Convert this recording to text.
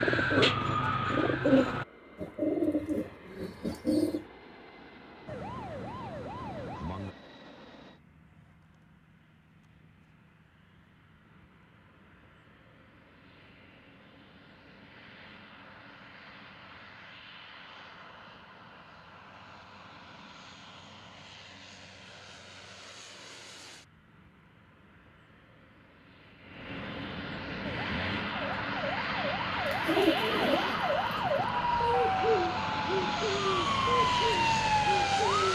(no speech)